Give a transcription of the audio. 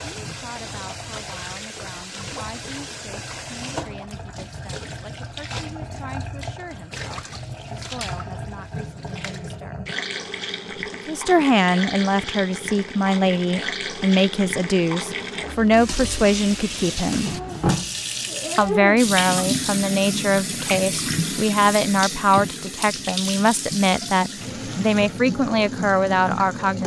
He trod about for a while on the ground and paused in his trace between the tree and the deepest stems, like a person who is trying to assure himself the soil has not recently been disturbed. Kissed her hand and left her to seek my lady and make his adieus, for no persuasion could keep him. Very rarely, from the nature of the case, we have it in our power to detect them. We must admit that they may frequently occur without our cognizance.